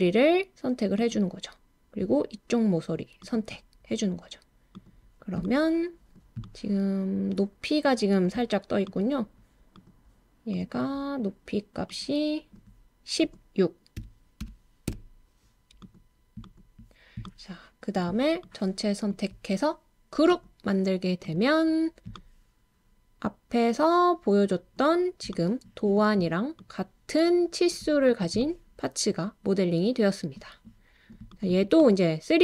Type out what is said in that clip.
모서리를 선택을 해주는 거죠. 그리고 이쪽 모서리 선택해주는 거죠. 그러면 지금 높이가 지금 살짝 떠 있군요. 얘가 높이 값이 16. 자, 그 다음에 전체 선택해서 그룹 만들게 되면 앞에서 보여줬던 지금 도안이랑 같은 치수를 가진 파츠가 모델링이 되었습니다. 얘도 이제 3D